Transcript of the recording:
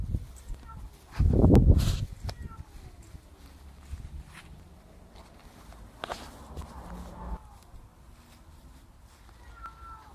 (no speech)